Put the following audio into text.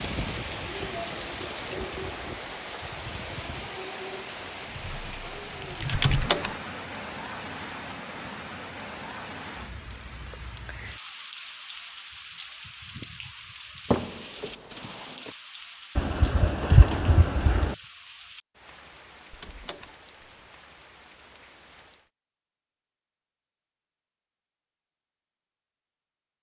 (no speech)